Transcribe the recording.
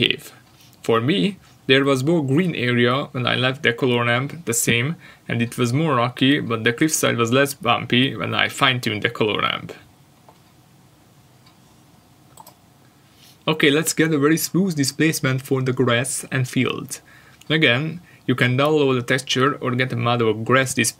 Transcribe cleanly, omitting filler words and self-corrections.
cave. For me, there was more green area when I left the color ramp the same, and it was more rocky, but the cliffside was less bumpy when I fine-tuned the color ramp. Okay, let's get a very smooth displacement for the grass and field. Again, you can download a texture or get a model of grass displacement